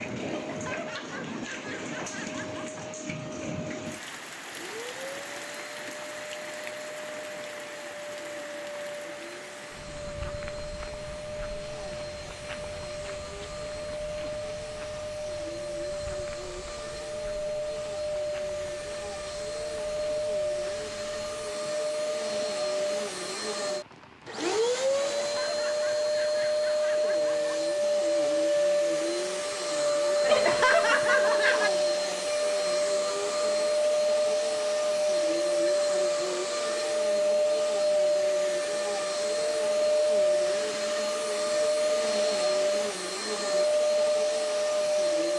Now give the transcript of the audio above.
(no speech)